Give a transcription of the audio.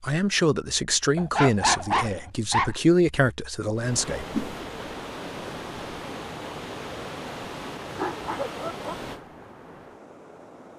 I am sure that this extreme clearness of the air gives a peculiar character to the landscape.